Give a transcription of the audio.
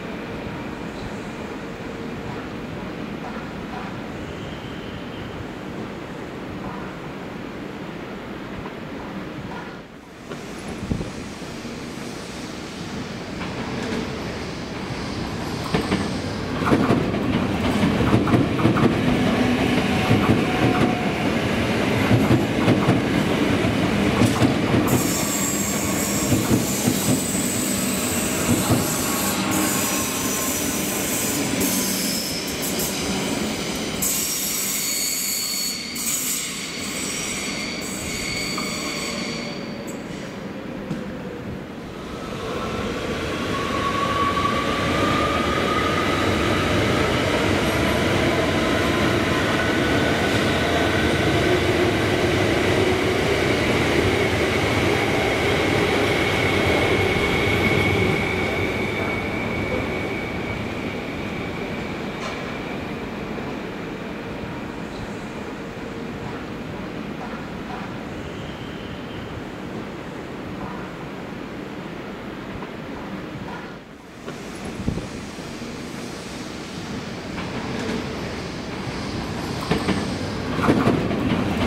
(no speech)